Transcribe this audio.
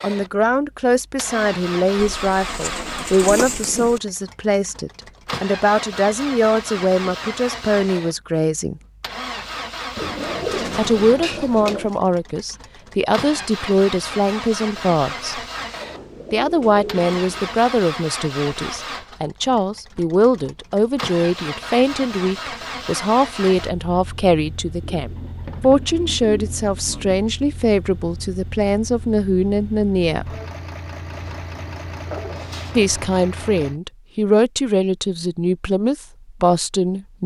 On the ground close beside him lay his rifle, where one of the soldiers had placed it, and about a dozen yards away Maputa's pony was grazing. At a word of command from Oricus, the others deployed as flankers and guards. The other white man was the brother of Mr. Waters, and Charles, bewildered, overjoyed, yet faint and weak, was half led and half carried to the camp. Fortune showed itself strangely favourable to the plans of Nahoon and Nanea. His kind friend, he wrote to relatives at New Plymouth, Boston,